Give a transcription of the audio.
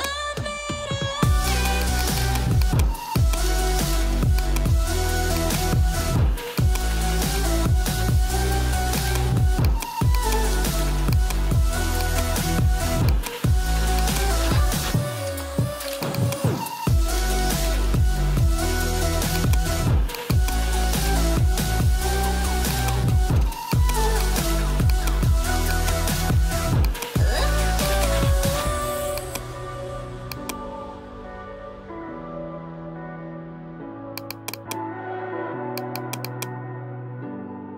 (no speech)